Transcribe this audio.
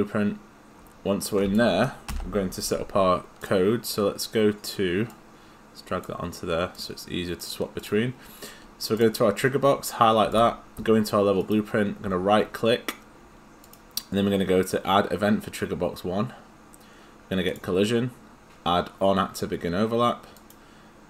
Blueprint. Once we're in there, we're going to set up our code. So let's go to, let's drag that onto there so it's easier to swap between. So we'll go to our trigger box, highlight that, go into our level blueprint, I'm going to right click, and then we're going to go to add event for trigger box 1. We're going to get collision, add on actor begin overlap,